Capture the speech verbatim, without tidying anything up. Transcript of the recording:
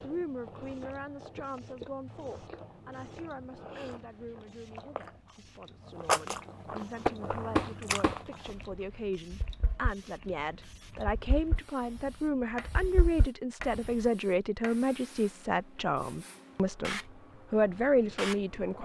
The rumour of Queen Miranda's charms has gone forth, and I fear I must own that rumour drew me hither, responded Sir Norman, inventing a polite little word of fiction for the occasion. And let me add that I came to find that rumour had underrated instead of exaggerated Her Majesty's sad charms. Wisdom, who had very little need to inquire